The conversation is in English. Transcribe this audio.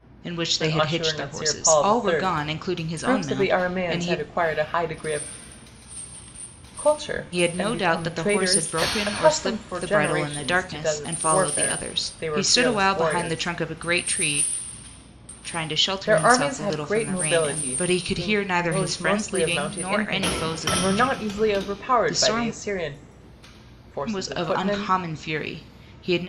in which they had hitched their horses. All were gone, including his own mount, the Aramaeans had acquired a high degree of culture. He had no doubt that the horse had broken or slipped the bridle in the darkness and followed the others. He stood a while behind the trunk of a great tree, trying to shelter himself a little from the rain, but he could hear neither his friends leaving nor any foes approaching. And were not easily overpowered by the Assyrian forces. The storm was of uncommon fury. He had